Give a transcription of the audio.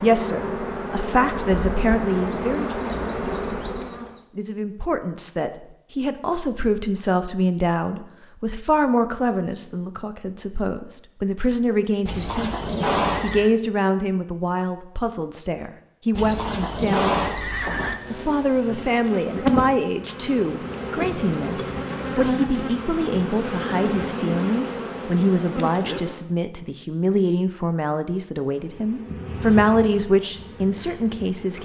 Yes, sir. A fact that is apparently very true. It is of importance that he had also proved himself to be endowed with far more cleverness than Lecoq had supposed. When the prisoner regained his senses, he gazed around him with a wild, puzzled stare. He wept and stammered. The father of a family, and at my age, too. Granting this, would he be equally able to hide his feelings when he was obliged to submit to the humiliating formalities that awaited him? Formalities which, in certain cases,